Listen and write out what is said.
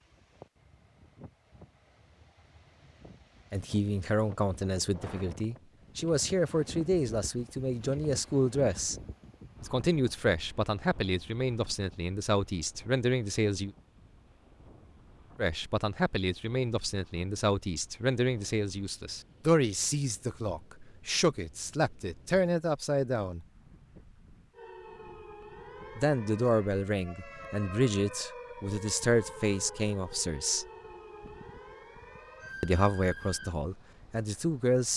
And keeping her own countenance with difficulty, she was here for 3 days last week to make Johnny a school dress. It continued fresh, but unhappily it remained obstinately in the southeast, rendering the sales useless. Dory seized the clock, shook it, slapped it, turned it upside down. Then the doorbell rang, and Bridget, with a disturbed face, came upstairs. Halfway across the hall, and the two girls